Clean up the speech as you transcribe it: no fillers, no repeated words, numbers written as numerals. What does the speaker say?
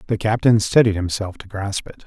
The captain steadied himself to grasp it.